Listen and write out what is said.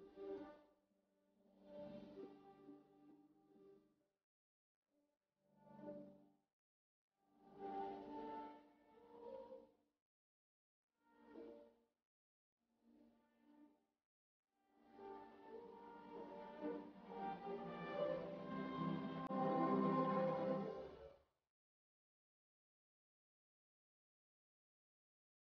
(no speech)